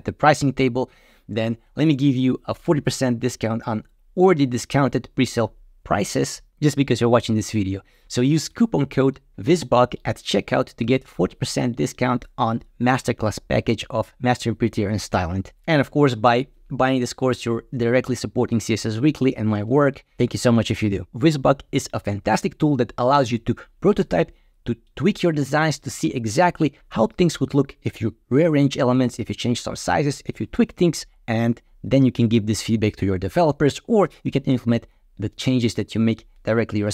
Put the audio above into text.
the pricing table, then let me give you a 40% discount on already discounted presale prices just because you're watching this video. So use coupon code VISBUG at checkout to get 40% discount on masterclass package of Mastering Prettier and Styling. And of course, by buying this course, you're directly supporting CSS Weekly and my work. Thank you so much if you do. VISBUG is a fantastic tool that allows you to prototype, to tweak your designs, to see exactly how things would look if you rearrange elements, if you change some sizes, if you tweak things, and then you can give this feedback to your developers, or you can implement the changes that you make directly yourself.